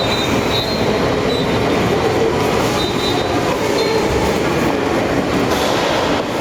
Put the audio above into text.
(no speech)